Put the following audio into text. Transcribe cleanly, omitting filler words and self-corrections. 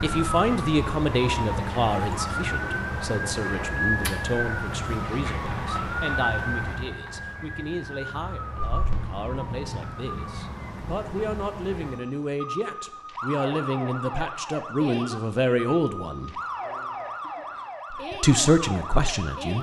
If you find the accommodation of the car insufficient, said Sir Richmond in a tone of extreme reasonableness, and I admit it is, we can easily hire a larger car in a place like this. But we are not living in a new age yet. We are living in the patched-up ruins of a very old one. Too searching a question at you.